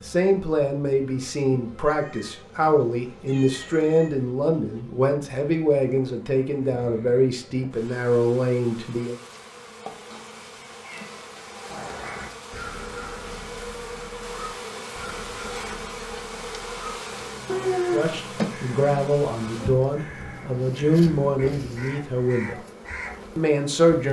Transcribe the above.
The same plan may be seen practiced hourly in the Strand in London, whence heavy wagons are taken down a very steep and narrow lane to the crushed gravel on the dawn of a June morning beneath her window. Man sojourned